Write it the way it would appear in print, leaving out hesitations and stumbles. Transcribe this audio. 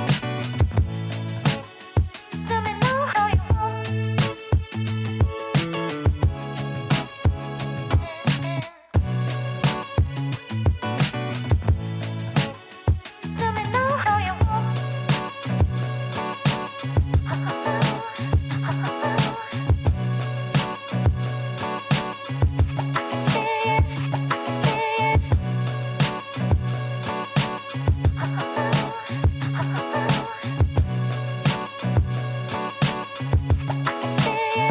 (no speech)